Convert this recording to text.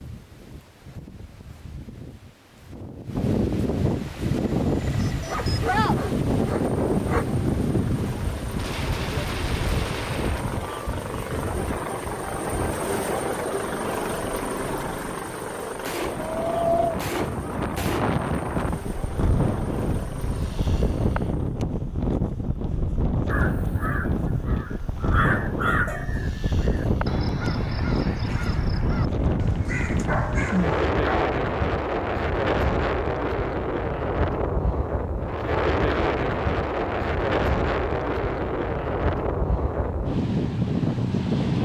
(no speech)